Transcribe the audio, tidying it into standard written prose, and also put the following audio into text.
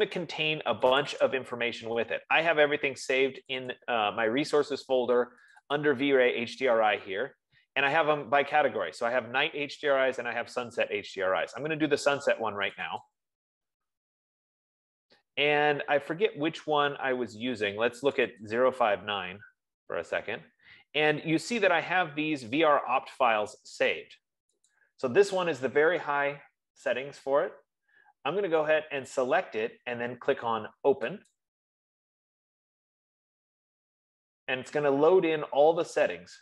contain a bunch of information with it. I have everything saved in my resources folder under V-Ray HDRI here, and I have them by category. So I have night HDRIs and I have sunset HDRIs. I'm going to do the sunset one right now. And I forget which one I was using. Let's look at 059 for a second. And you see that I have these VR opt files saved. So this one is the very high settings for it. I'm going to go ahead and select it and then click on open. And it's going to load in all the settings.